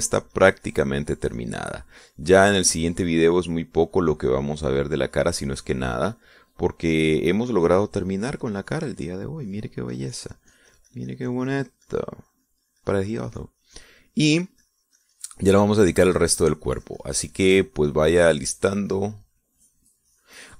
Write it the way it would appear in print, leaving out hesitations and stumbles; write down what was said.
está prácticamente terminada. Ya en el siguiente video es muy poco lo que vamos a ver de la cara, si no es que nada, porque hemos logrado terminar con la cara el día de hoy. Mire qué belleza, mire qué bonito, precioso. Y ya le vamos a dedicar el resto del cuerpo, así que pues vaya listando.